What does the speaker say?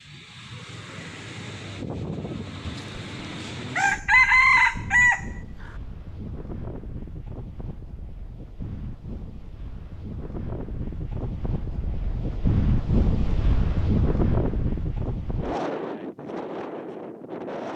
(no speech)